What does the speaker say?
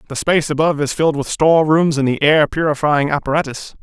The space above is filled with storerooms and the air-purifying apparatus.